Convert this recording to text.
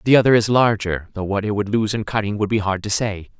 The other is larger, though what it would lose in cutting would be hard to say.